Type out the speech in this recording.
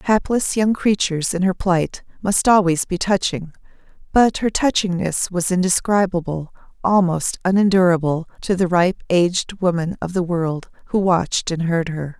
Hapless young creatures in her plight must always be touching, but her touchingness was indescribable, almost unendurable to the ripe, aged woman of the world who watched and heard her.